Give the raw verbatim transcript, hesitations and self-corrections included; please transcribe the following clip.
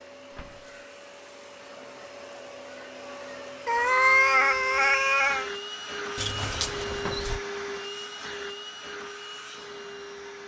(no speech)